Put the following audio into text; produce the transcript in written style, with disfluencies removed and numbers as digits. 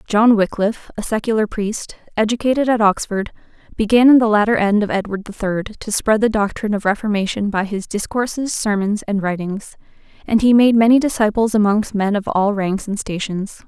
John Wycliffe, a secular priest, educated at Oxford, began in the latter end of Edward III to spread the doctrine of Reformation by his discourses, sermons, and writings, and he made many disciples amongst men of all ranks and stations.